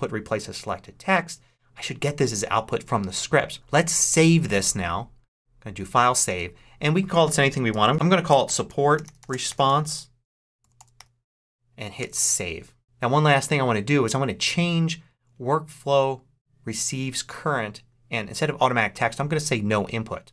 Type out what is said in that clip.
put replace as selected text, I should get this as output from the script. Let's save this now. I'm going to do File, Save. And we can call this anything we want. I'm going to call it Support Response and hit Save. Now one last thing I want to do is I want to change Workflow Receives Current, and instead of automatic text I'm going to say no input.